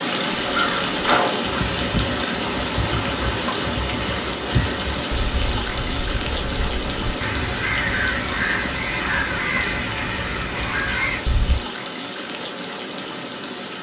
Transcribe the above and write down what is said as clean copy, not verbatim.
(no speech)